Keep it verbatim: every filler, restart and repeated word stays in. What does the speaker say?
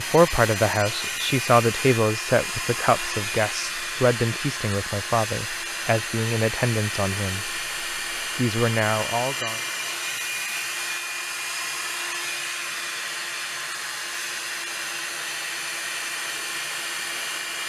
fore part of the house she saw the tables set with the cups of guests who had been feasting with my father, as being in attendance on him. These were now all gone.